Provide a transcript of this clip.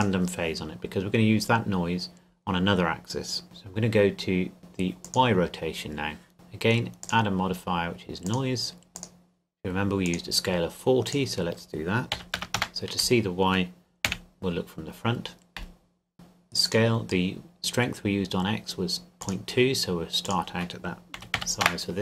random phase on it, because we're going to use that noise on another axis. So I'm going to go to the Y rotation now. Again, add a modifier which is noise. Remember we used a scale of 40, so let's do that. So to see the Y, we'll look from the front. The scale, the strength we used on X was 0.2, so we'll start out at that size for this.